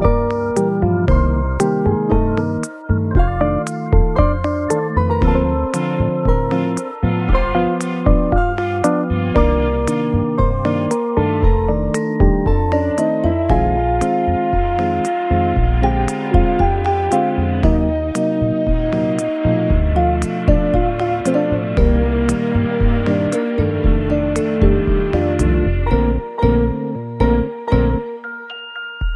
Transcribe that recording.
(no speech)